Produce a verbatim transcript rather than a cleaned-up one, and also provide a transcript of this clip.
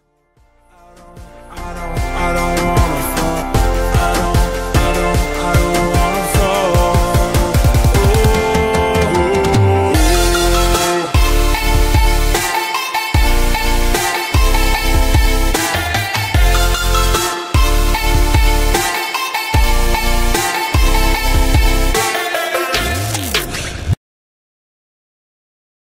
(no speech)